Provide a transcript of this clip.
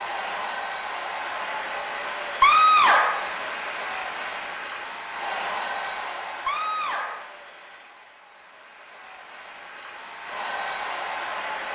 (no speech)